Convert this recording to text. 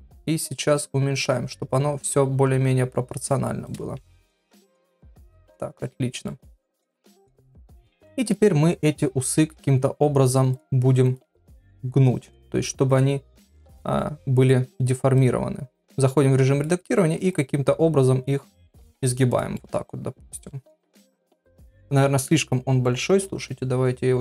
И сейчас уменьшаем, чтобы оно все более-менее пропорционально было. Так, отлично. И теперь мы эти усы каким-то образом будем гнуть. То есть, чтобы они были деформированы. Заходим в режим редактирования и каким-то образом их изгибаем. Вот так вот, допустим. Наверное, слишком он большой. Слушайте, давайте я его